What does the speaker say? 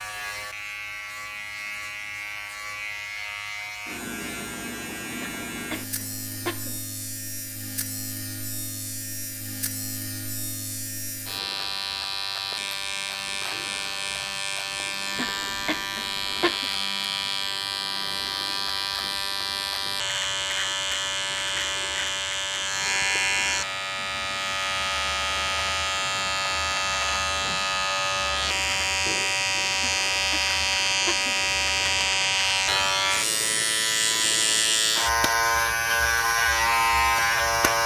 (no speech)